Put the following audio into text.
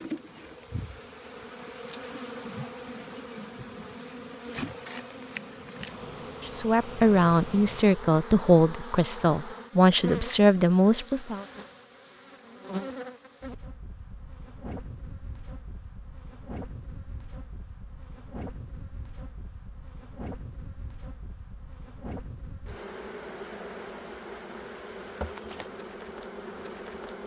She swept around in a circle to hold the crystal. One should observe the most profound.